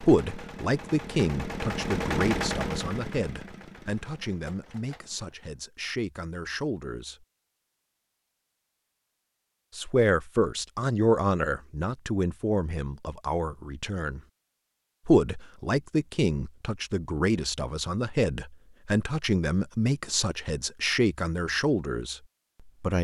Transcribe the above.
would, like the king, touch the greatest of us on the head, and touching them make such heads shake on their shoulders. Swear first on your honor not to inform him of our return. Would, like the king, touch the greatest of us on the head, and touching them make such heads shake on their shoulders.